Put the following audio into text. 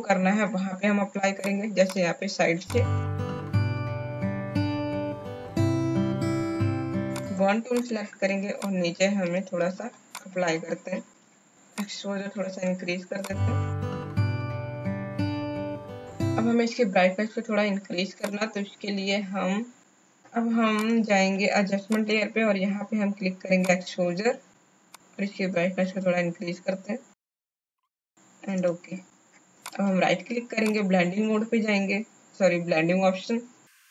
करना है वहां पे हम अप्लाई करेंगे। जैसे यहाँ पे साइड से 1 टूल सिलेक्ट करेंगे और नीचे हमें थोड़ा सा अप्लाई करते हैं। एक्सपोजर थोड़ा सा इंक्रीज कर देते हैं। अब हमें इसके ब्राइटनेस पे थोड़ा इंक्रीज करना, तो इसके लिए हम जाएंगे एडजस्टमेंट लेयर पे और यहाँ पे हम क्लिक करेंगे एक्सपोजर और इसकी ब्राइटनेस को थोड़ा इंक्रीज करते हैं एंड ओके। अब हम राइट क्लिक करेंगे, ब्लेंडिंग मोड पे जाएंगे, ब्लेंडिंग ऑप्शन